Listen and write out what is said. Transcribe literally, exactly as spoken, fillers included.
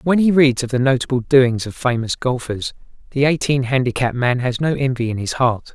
When he reads of the notable doings of famous golfers, the eighteen handicap man has no envy in his heart.